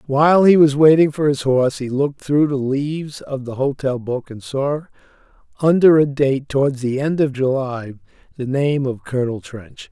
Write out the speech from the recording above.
While he was waiting for his horse, he looked through the leaves of the hotel book and saw under a date towards the end of July the name of Colonel Trench.